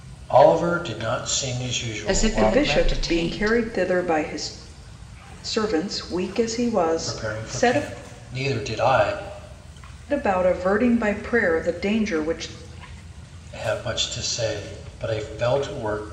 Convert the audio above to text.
Oliver did not sing as usual. As if the bishop, being carried thither by his servants, weak as he was, set neither did I about averting by prayer the danger which I have much to say, but I fell to work